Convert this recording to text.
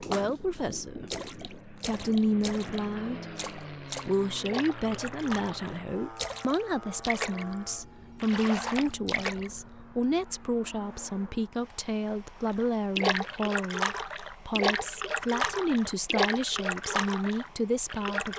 "Well, Professor," Captain Nemo replied, "we'll show you better than that, I hope." Among other specimens from these waterways, our nets brought up some peacock-tailed Blabberian coral, polyps flattened into stylish shapes and unique to this part of